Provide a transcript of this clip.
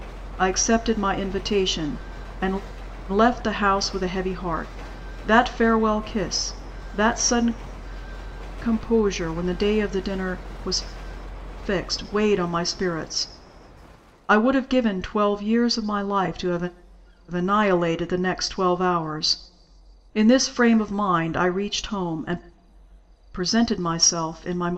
I accepted my invitation, and left the house with a heavy heart. That farewell kiss, that sudden composure when the day of the dinner was fixed, weighed on my spirits. I would have given 12 years of my life to have annihilated the next 12 hours. In this frame of mind I reached home, and presented myself in my